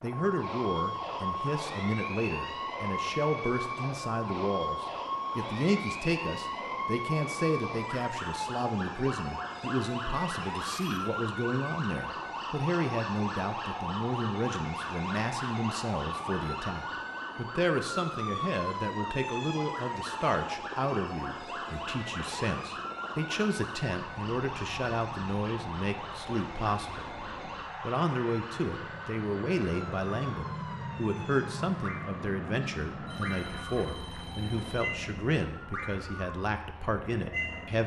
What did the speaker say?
They heard a roar and hiss a minute later, and a shell burst inside the walls. If the Yankees take us, they can't say that they captured a slovenly prisoner. It was impossible to see what was going on there. But Harry had no doubt that the northern regiments were massing themselves for the attack. But there is something ahead that will take a little of the starch out of you and teach you sense. They chose a tent in order to shut out the noise and make sleep possible. But on their way to it, they were waylaid by Langdon, who had heard something of their adventure the night before, and who felt chagrin because he had lacked a part in it.